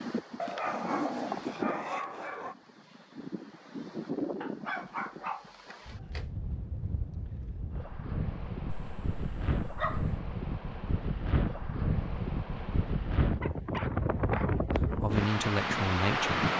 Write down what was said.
of an intellectual nature.